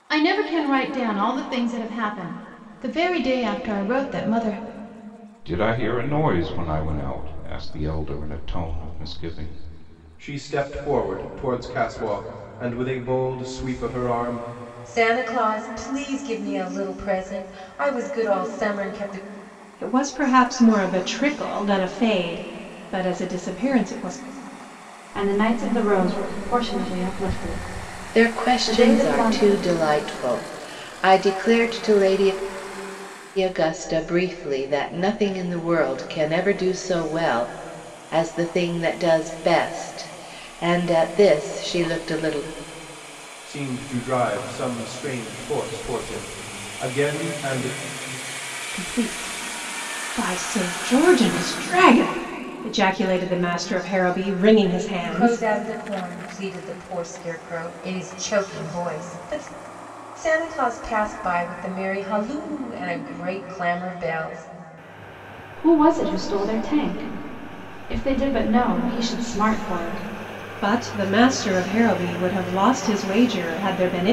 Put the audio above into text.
I never can write down all the things that have happened. The very day after I wrote that mother ' 'Did I hear a noise when I went out?' asked the elder in a tone of misgiving. She stepped forward towards Caswall, and with a bold sweep of her arm, 'Santa Claus, please give me a little present. I was good all summer and kept the ' It was perhaps more of a trickle than a fade, but as a disappearance it was. And the Knights of the Rose were proportionately uplifted. Their questions are too delightful. I declared to Lady Augusta briefly that nothing in the world can ever do so well as the thing that does best, and at this she looked a little, seemed to drive some strange force towards him. Again and complete. By St. George and his dragon! Ejaculated the master of Harrowby, wringing his hands. Close out of the corn, pleaded the poor scarecrow in his choking voice. But Santa Claus passed by with a merry halloo and a great clamor of bells. Who was it who stole their tank? If they did but know, he should smart for it. But the master of Harrowby would have lost his wager had there been